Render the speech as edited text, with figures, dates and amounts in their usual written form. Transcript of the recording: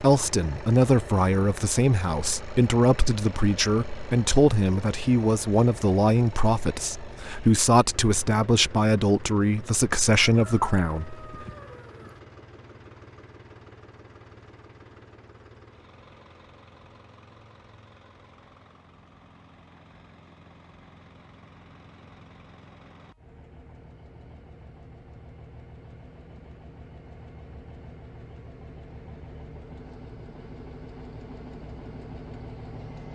Elston, another friar of the same house, interrupted the preacher and told him that he was one of the lying prophets, who sought to establish by adultery the succession of the crown.